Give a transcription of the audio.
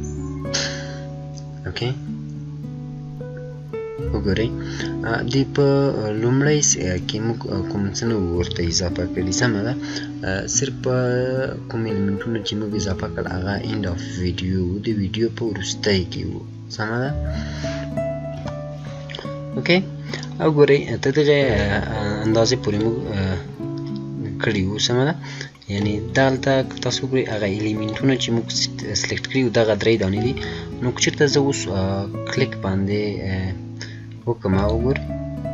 ओके وګورئ د په لومړی کې موږ کوم څه نه ورته اضافه کړي سمه ده صرف کوم المنټونه چې موږ اضافه کړل هغه end of video د ویډیو په وروستۍ کې وو سمه ده اوکې او ګورئ ته دغه اندازې پورې موږ کړي وو سمه ده یعنی دلته تاسو ګورئ هغه الیمنټونه چې موږ سلیکټ کړي وو دغه درې دانې دي نو که چېرته زه اوس کلیک باندې وکم او ګورئ